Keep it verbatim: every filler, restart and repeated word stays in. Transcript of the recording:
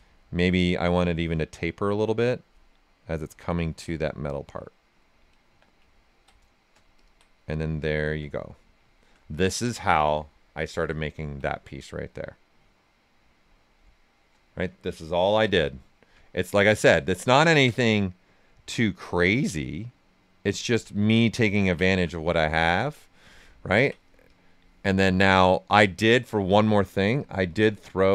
Maybe I want it even to taper a little bit as it's coming to that metal part. And then there you go. This is how I started making that piece right there. Right? This is all I did. It's like I said, it's not anything too crazy. It's just me taking advantage of what I have, right? And then now I did, for one more thing, I did throw